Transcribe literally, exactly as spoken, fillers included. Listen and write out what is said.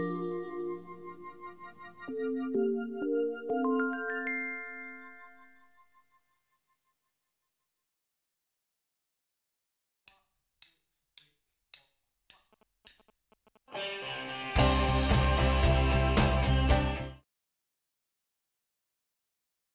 (no speech)